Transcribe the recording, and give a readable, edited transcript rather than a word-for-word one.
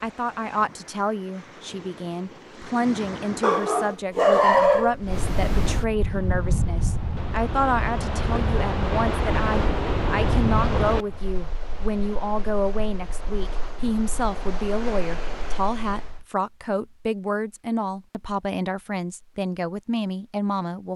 "I thought I ought to tell you," she began, plunging into her subject with an abruptness that betrayed her nervousness. "I thought I ought to tell you at once that I cannot go with you when you all go away next week." He himself would be a lawyer. Tall hat, frock coat, big words and all. "Papa and our friends, then go with Mammy, and Mama will